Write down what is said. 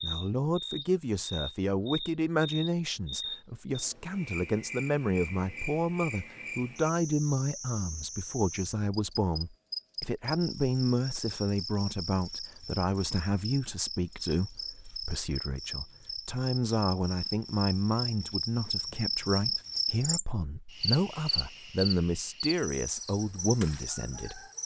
Our Lord forgive you, sir, for your wicked imaginations, and for your scandal against the memory of my poor mother, who died in my arms before Josiah was born. If it hadn't been mercifully brought about that I was to have you to speak to, pursued Rachel, times are when I think my mind would not have kept right. Hereupon, no other than the mysterious old woman descended,